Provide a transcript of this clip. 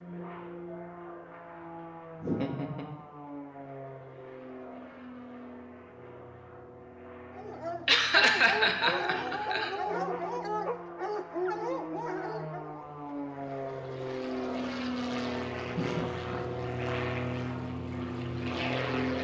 (no speech)